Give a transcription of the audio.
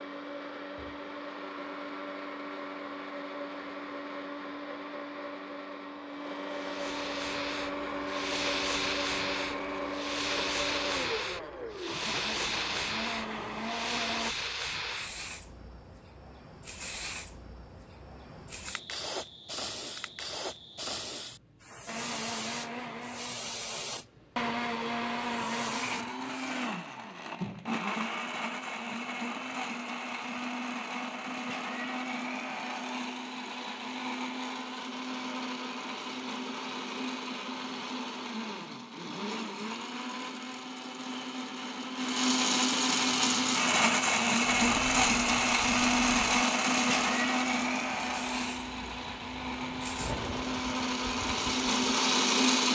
(no speech)